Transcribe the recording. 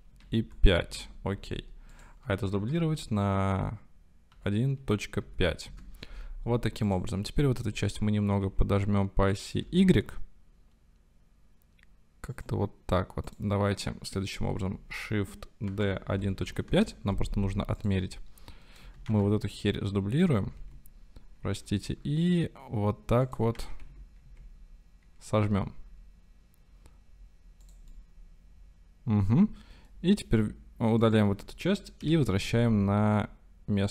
и 5. Окей. А это сдублировать на 1.5. Вот таким образом. Теперь вот эту часть мы немного подожмем по оси Y. Как-то вот так вот. Давайте следующим образом. Shift-D 1.5. Нам просто нужно отмерить. Мы вот эту херь сдублируем. Простите. И вот так вот сожмем. Угу. И теперь удаляем вот эту часть и возвращаем на